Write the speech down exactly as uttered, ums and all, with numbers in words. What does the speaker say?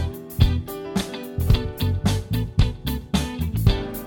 (no speech)